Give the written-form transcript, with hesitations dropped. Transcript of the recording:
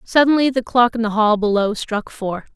Suddenly the clock in the hall below struck 4.